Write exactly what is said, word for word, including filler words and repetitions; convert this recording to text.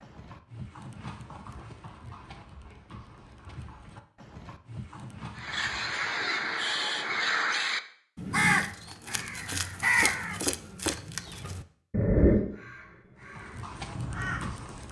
(no speech)